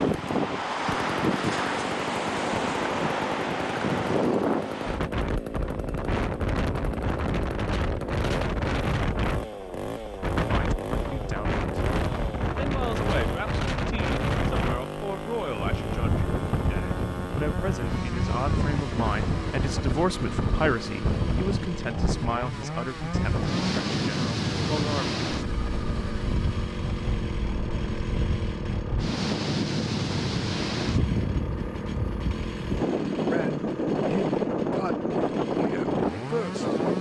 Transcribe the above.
Divorcement from piracy, he was content to smile his utter contempt for the French general, Bonarmont.